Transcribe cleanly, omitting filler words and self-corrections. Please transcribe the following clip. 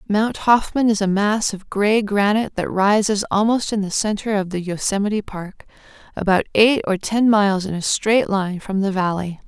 Mount Hoffman is a mass of gray granite that rises almost in the center of the Yosemite Park, about 8 or 10 miles in a straight line from the valley.